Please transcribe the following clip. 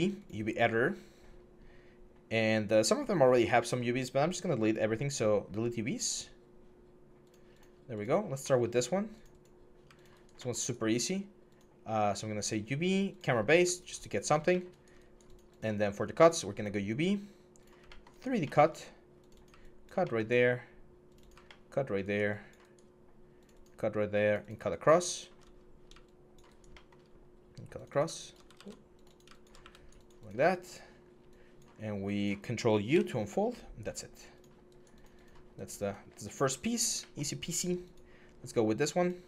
UV editor. And some of them already have some UVs, but I'm just going to delete everything. So delete UVs. There we go. Let's start with this one. This one's super easy. So I'm going to say UV, camera base, just to get something. And then for the cuts, we're going to go UV, 3D cut, cut right there, cut right there, cut right there, and cut across. And cut across. Like that. And we Control U to unfold, and that's it. That's the first piece, easy peasy. Let's go with this one.